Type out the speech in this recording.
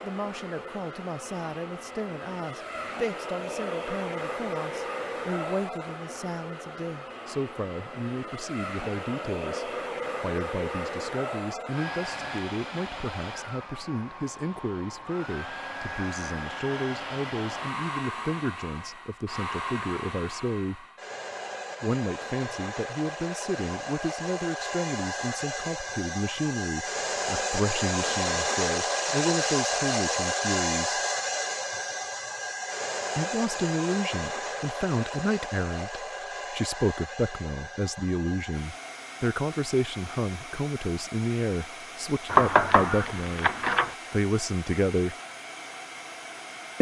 The Martian had crawled to my side, and with staring eyes fixed on the single panel before us, we waited in the silence of death. So far, we may proceed with our details. Fired by these discoveries, an investigator might perhaps have pursued his inquiries further, to bruises on the shoulders, elbows, and even the finger joints of the central figure of our story. One might fancy that he had been sitting with his nether extremities in some complicated machinery, a threshing machine, say, or one of those haymaking furies. I lost an illusion, and found a knight-errant. She spoke of Beckmel as the illusion. Their conversation hung comatose in the air, switched up by Beckmel. They listened together.